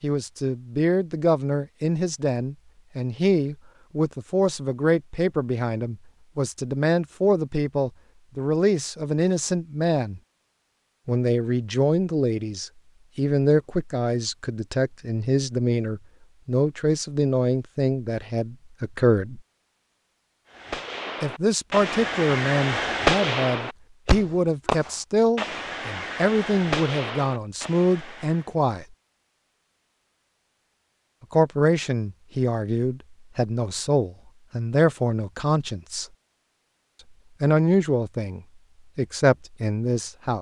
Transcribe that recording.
He was to beard the governor in his den, and he, with the force of a great paper behind him, was to demand for the people the release of an innocent man. When they rejoined the ladies, even their quick eyes could detect in his demeanor no trace of the annoying thing that had occurred. If this particular man had, he would have kept still, and everything would have gone on smooth and quiet. A corporation, he argued, had no soul, and therefore no conscience. An unusual thing, except in this house.